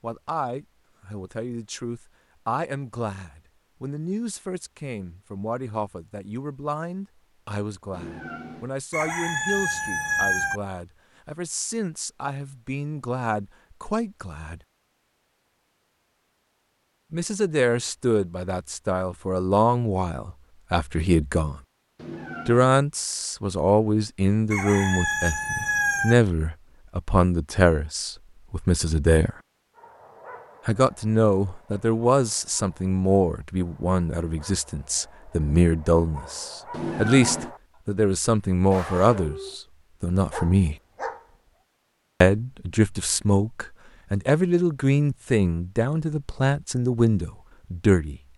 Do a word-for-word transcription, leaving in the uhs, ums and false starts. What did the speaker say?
While I, I will tell you the truth, I am glad. When the news first came from Wadi Halfa that you were blind, I was glad. When I saw you in Hill Street, I was glad. Ever since, I have been glad, quite glad. Missus Adair stood by that stile for a long while after he had gone. Durrance was always in the room with Ethne, never upon the terrace with Missus Adair. I got to know that there was something more to be won out of existence than mere dullness. At least, that there was something more for others, though not for me. Head, a drift of smoke, and every little green thing down to the plants in the window, dirty